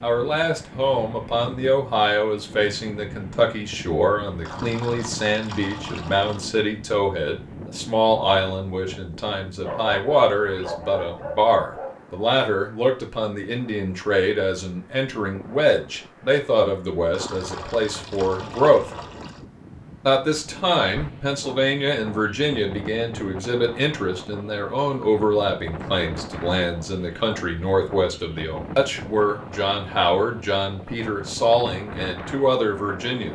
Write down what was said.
Our last home upon the Ohio is facing the Kentucky shore on the cleanly sand beach of Mound City Towhead, a small island which in times of high water is but a bar. The latter looked upon the Indian trade as an entering wedge. They thought of the West as a place for growth. At this time, Pennsylvania and Virginia began to exhibit interest in their own overlapping claims to lands in the country northwest of the Ohio. Such were John Howard, John Peter Salling, and two other Virginians.